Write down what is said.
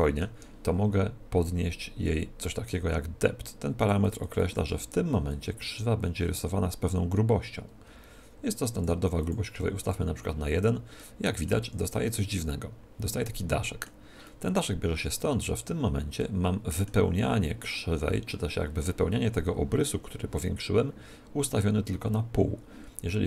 spokojnie, to mogę podnieść jej coś takiego jak depth. Ten parametr określa, że w tym momencie krzywa będzie rysowana z pewną grubością. Jest to standardowa grubość krzywej, ustawmy na przykład na 1. Jak widać, dostaję coś dziwnego. Dostaję taki daszek. Ten daszek bierze się stąd, że w tym momencie mam wypełnianie krzywej, czy też jakby wypełnianie tego obrysu, który powiększyłem, ustawiony tylko na pół. Jeżeli